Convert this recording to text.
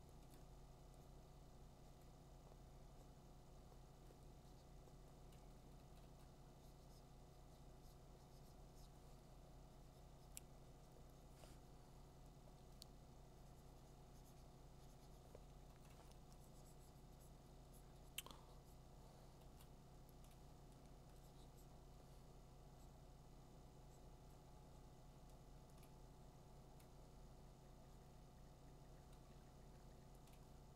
(no speech)